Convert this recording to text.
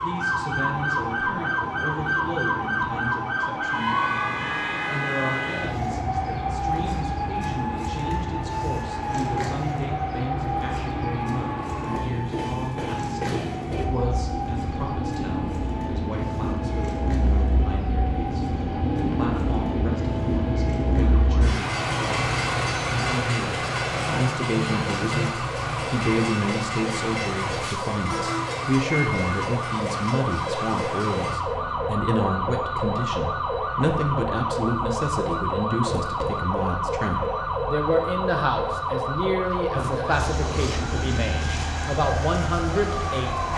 These savannas are ripe and overflowing in times of exceptional weather, and there are evidences that the stream has occasionally changed its course through the sun-baked banks of ashy gray mud from years long past. It was, as the prophets tell, as white clouds go through the pioneer days. The platform rested upon its great churches. Investigation for wizards, he daily made state surgery to find it. We assured him that with these muddy swamp roads, and in our wet condition, nothing but absolute necessity would induce us to take a mile's tramp. There were in the house, as nearly as the classification could be made, about 108